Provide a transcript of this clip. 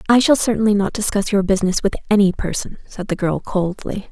"I shall certainly not discuss your business with any person," said the girl coldly.